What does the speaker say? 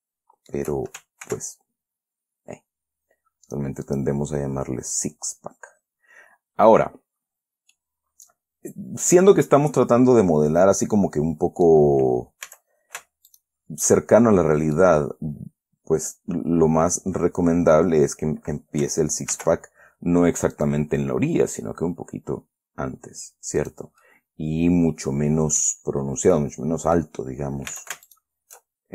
pero pues realmente tendemos a llamarle six-pack. Ahora, siendo que estamos tratando de modelar así como que un poco cercano a la realidad, pues lo más recomendable es que empiece el six-pack no exactamente en la orilla, sino que un poquito antes, ¿cierto? Y mucho menos pronunciado, mucho menos alto, digamos.